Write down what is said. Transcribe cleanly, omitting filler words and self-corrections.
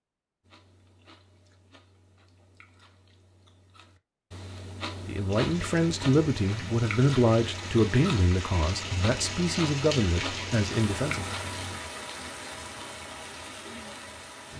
The enlightened Friends to Liberty would have been obliged to abandon the cause of that species of government as indefensible.